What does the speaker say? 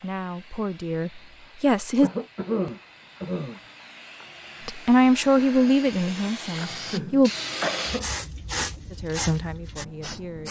now, poor dear. Yes, his... And I am sure he will leave it in the hansom. He will visit her sometime before he appears.